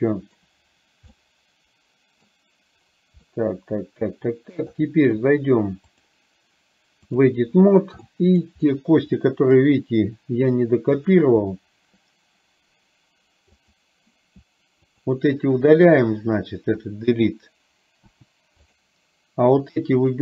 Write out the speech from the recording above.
Все. Так. Теперь зайдем в Edit Mode. И те кости, которые, видите, я не докопировал. Вот эти удаляем, значит, этот Delete. А вот эти выбираем.